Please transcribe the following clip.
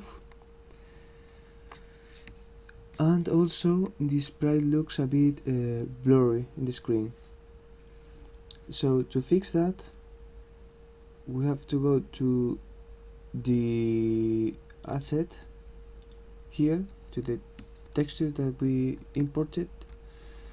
And also the sprite looks a bit blurry in the screen. So to fix that, we have to go to the asset here, to the texture that we imported,